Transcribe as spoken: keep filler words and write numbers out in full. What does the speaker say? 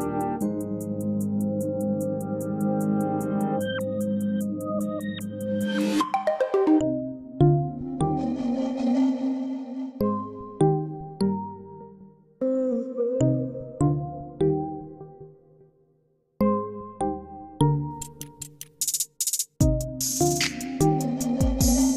(no speech)